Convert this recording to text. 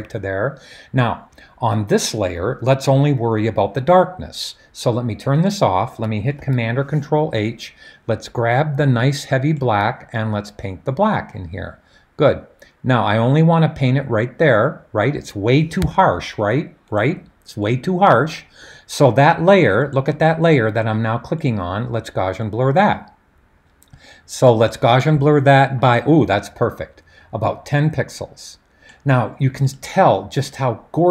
to there. Now, on this layer, let's only worry about the darkness. So let me turn this off. Let me hit Command or Control H. Let's grab the nice heavy black and let's paint the black in here. Good. Now, I only want to paint it right there, right? It's way too harsh, right? It's way too harsh. So that layer, look at that layer that I'm now clicking on. Let's Gaussian blur that. So let's Gaussian blur that by, ooh, that's perfect, about 10 pixels. Now, you can tell just how gorgeous